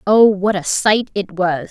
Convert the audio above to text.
Oh, what a sight it was!